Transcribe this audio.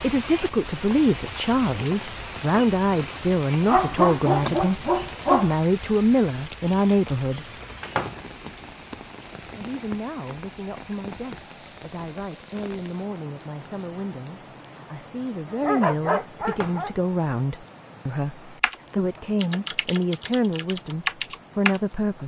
It is difficult to believe that Charlie, round-eyed still and not at all grammatical, was married to a miller in our neighbourhood. And even now, looking up from my desk as I write early in the morning at my summer window, I see the very mill beginning to go round her, though it came, in the eternal wisdom, for another purpose.